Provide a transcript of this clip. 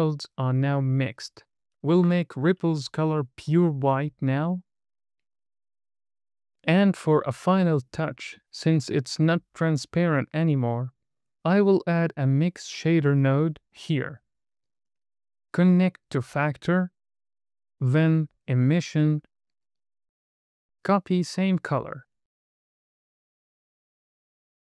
worlds are now mixed. We'll make ripples color pure white now. And for a final touch, since it's not transparent anymore, I will add a mix shader node here. Connect to factor, then emission, copy same color.